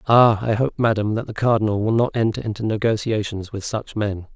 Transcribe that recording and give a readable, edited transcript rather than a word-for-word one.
Ah, I hope, madam, that the cardinal will not enter into negotiations with such men.